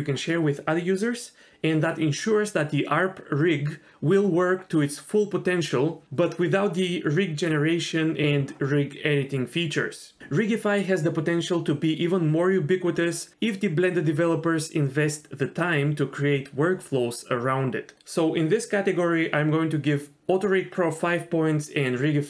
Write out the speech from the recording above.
can share with other users, and that ensures that the ARP rig will work to its full potential, but without the rig generation and rig editing features. Rigify has the potential to be even more ubiquitous if the Blender developers invest the time to create workflows around it. So in this category, I'm going to give AutoRig Pro 5 points and Rigify